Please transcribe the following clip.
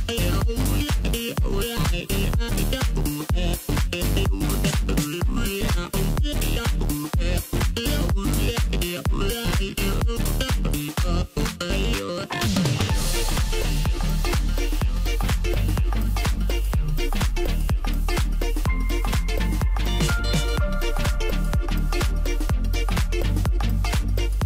(no speech)